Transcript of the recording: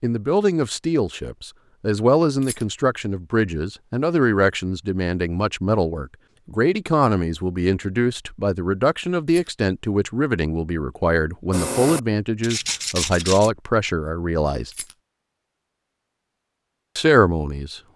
In the building of steel ships, as well as in the construction of bridges and other erections demanding much metalwork, great economies will be introduced by the reduction of the extent to which riveting will be required when the full advantages of hydraulic pressure are realized. Ceremonies.